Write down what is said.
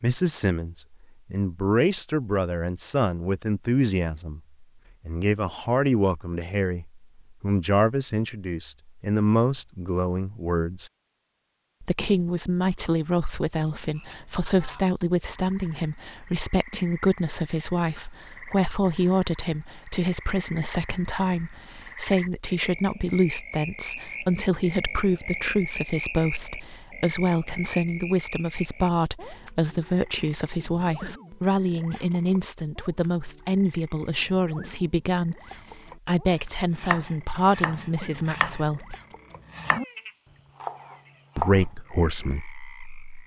Mrs. Simmons embraced her brother and son with enthusiasm and gave a hearty welcome to Harry, whom Jarvis introduced in the most glowing words. The king was mightily wroth with Elphin for so stoutly withstanding him, respecting the goodness of his wife, wherefore he ordered him to his prison a second time, saying that he should not be loosed thence until he had proved the truth of his boast, as well concerning the wisdom of his bard as the virtues of his wife. Rallying in an instant with the most enviable assurance, he began, "I beg 10,000 pardons, Mrs. Maxwell." Great horseman,